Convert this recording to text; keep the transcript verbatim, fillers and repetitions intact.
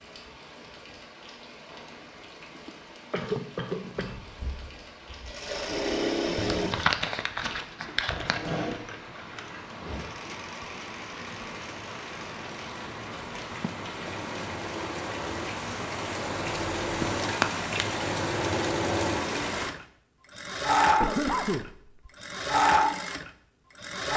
(no speech)